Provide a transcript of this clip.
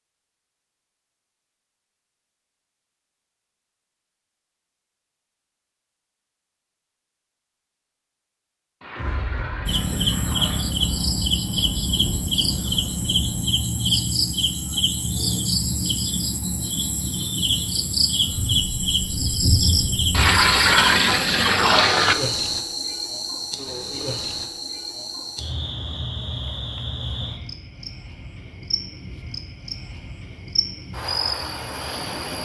(no speech)